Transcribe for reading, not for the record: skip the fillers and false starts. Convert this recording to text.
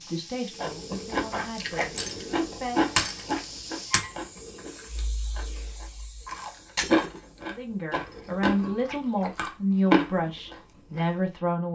distasteful without heartbreak. Pets linger around little moss in the old brush, never thrown away.